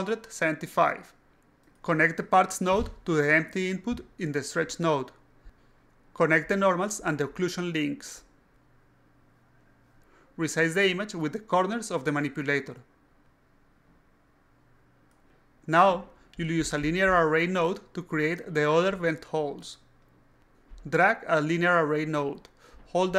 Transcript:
175. Connect the parts node to the empty input in the stretch node. Connect the normals and the occlusion links. Resize the image with the corners of the manipulator. Now, you'll use a linear array node to create the other vent holes. Drag a linear array node. Hold